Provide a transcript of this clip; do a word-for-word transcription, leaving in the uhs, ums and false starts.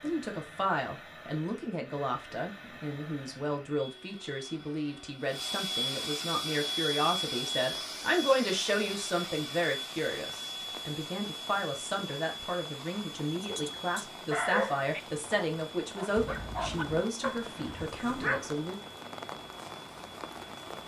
Then he took a file, and looking at Golofta, in whose well-drilled features he believed he read something that was not mere curiosity, said, "I'm going to show you something very curious," and began to file asunder that part of the ring which immediately clasped the sapphire, the setting of which was open. She rose to her feet, her countenance a little